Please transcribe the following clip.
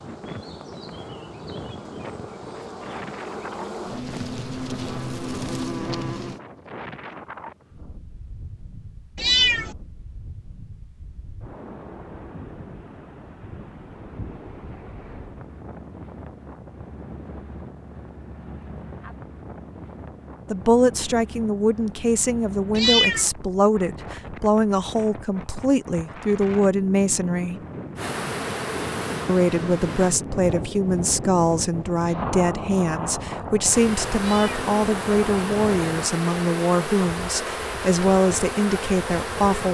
The bullet striking the wooden casing of the window exploded, blowing a hole completely through the wood and masonry. Decorated with a breastplate of human skulls and dried dead hands, which seemed to mark all the greater warriors among the war wounds, as well as to indicate their awful